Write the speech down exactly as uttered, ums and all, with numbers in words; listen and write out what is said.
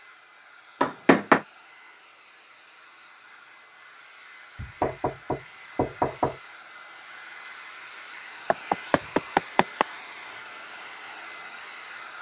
(no speech)